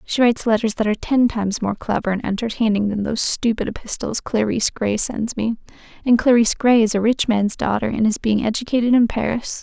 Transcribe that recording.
She writes letters that are 10 times more clever and entertaining than those stupid epistles Clarice Gray sends me. And Clarice Gray is a rich man's daughter and is being educated in Paris.